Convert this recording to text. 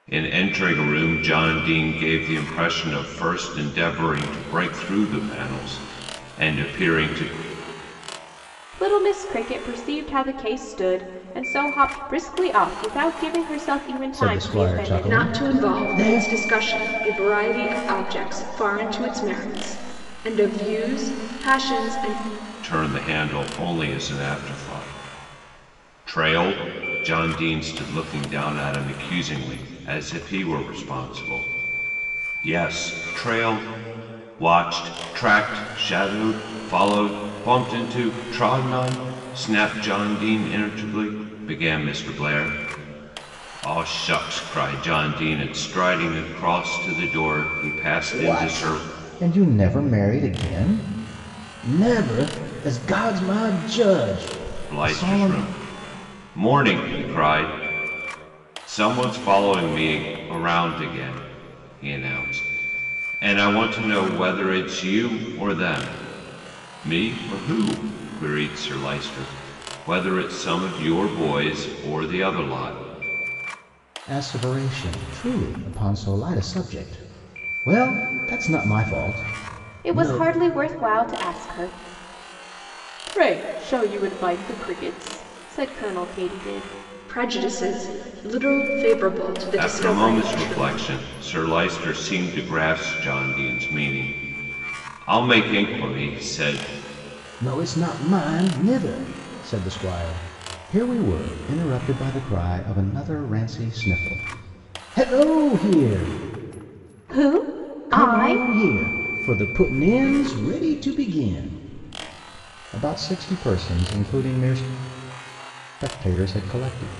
In entering a room, John Dean gave the impression of first endeavoring to break through the panels and appearing to... Little Miss Cricket perceived how the case stood, and so hopped briskly off without giving herself even time to be offended. Not to involve in its discussion a variety of objects foreign to its merits, and of views, passions, and... Turn the handle only as an afterthought. Trail? John Dean stood looking down at him accusingly, as if he were responsible. Yes, trailed, watched, tracked, shadowed, followed, bumped into, trodden on, snapped John Dean irritably, began Mr. Blair. Aw shucks, cried John Dean, and striding across to the door, he passed into Sir... And you never married again? Never, as God's my judge. Blyster's room. Morning, he cried. Someone's following me around again, he announced. And I want to know whether it's you or them. Me or who? Queried Sir Leicester. Whether it's some of your boys or the other lot. Asseveration, truly, upon so light a subject. Well, that's not my fault. It was hardly worthwhile to ask her. Pray, shall you invite the Crickets? Said Colonel Katydid. Prejudices, little favorable to the discovery. After a moment's reflection, Sir Leicester seemed to grasp John Dean's meaning. I'll make inquiry, he said. No, it's not mine, neither, said the squire. Here we were, interrupted by the cry of another rancy sniffle. Hello here! Who? Come on here, for the puttin'-in's ready to begin. About 60 persons, including mere spectators, had collected.